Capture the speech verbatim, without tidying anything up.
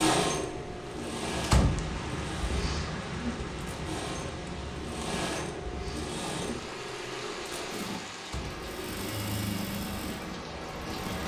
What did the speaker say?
(no speech)